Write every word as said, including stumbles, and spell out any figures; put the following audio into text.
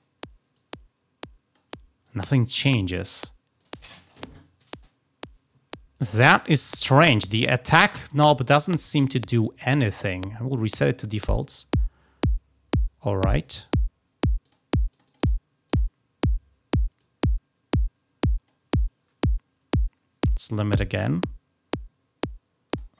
Nothing changes. That is strange. The attack knob doesn't seem to do anything. I will reset it to defaults. All right. Let's limit again.